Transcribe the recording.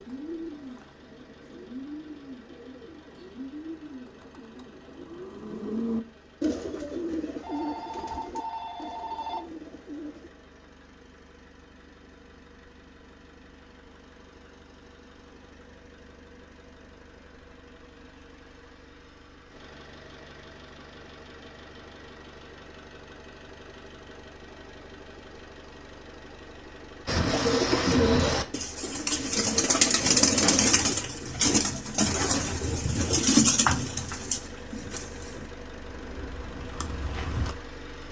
(no speech)